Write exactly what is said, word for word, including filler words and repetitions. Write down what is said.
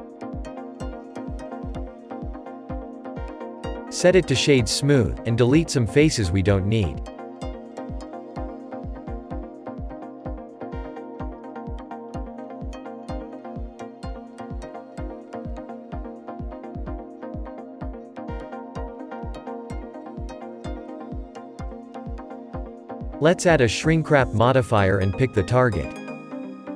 Set it to shade smooth, and delete some faces we don't need. Let's add a shrink wrap modifier and pick the target.